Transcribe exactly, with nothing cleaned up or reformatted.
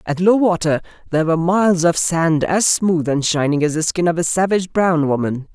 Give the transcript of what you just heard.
At low water, there were miles of sand as smooth and shining as the skin of a savage brown woman.